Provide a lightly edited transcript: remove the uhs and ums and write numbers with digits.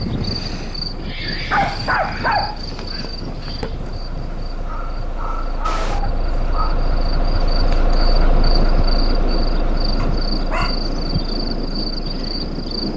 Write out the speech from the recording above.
(no speech)